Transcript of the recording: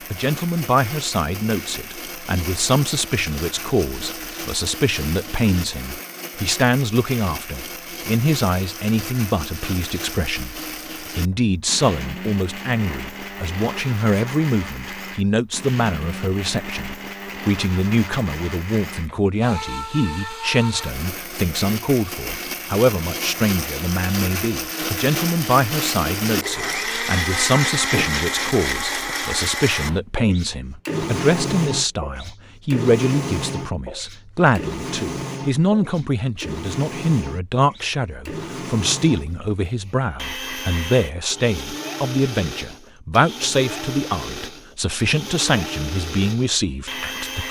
A gentleman by her side notes it, and with some suspicion of its cause, a suspicion that pains him. He stands looking after, in his eyes anything but a pleased expression. Indeed sullen, almost angry, as watching her every movement, he notes the manner of her reception, greeting the newcomer with a warmth and cordiality he, Shenstone, thinks uncalled for, however much stranger the man may be. A gentleman by her side notes it, and with some suspicion of its cause, a suspicion that pains him. Addressed in this style, he readily gives the promise, gladly too. His non-comprehension does not hinder a dark shadow from stealing over his brow, and there staying of the adventure, vouchsafed to the aunt, sufficient to sanction his being received at the